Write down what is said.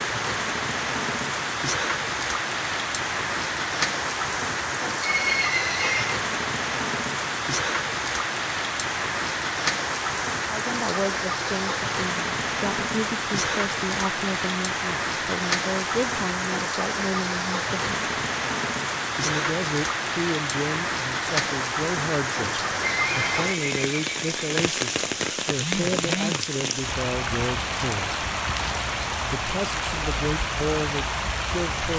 I think that was the strange occasion. The opportunity came firstly often as a maintenance, but whenever it did come, we had a bright moment in hospital. In the desert, Key and Jim had suffered great hardships, but finally they reached this oasis where a terrible accident befell George Poole. The tusks of the great bull that killed poor